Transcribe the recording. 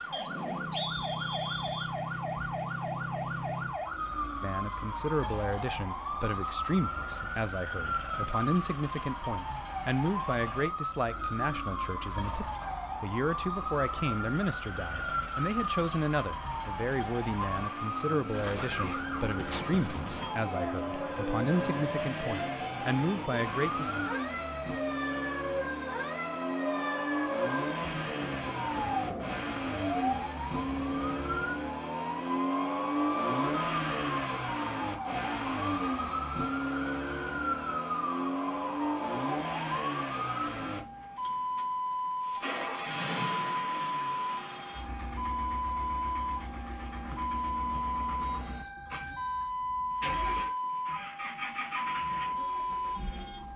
Man of considerable erudition, but of extreme use, as I heard, upon insignificant points, and moved by a great dislike to national churches and episcopal. A year or two before I came their minister died, and they had chosen another, a very worthy man of considerable erudition, but of extreme use, as I heard, upon insignificant points, and moved by a great dislike.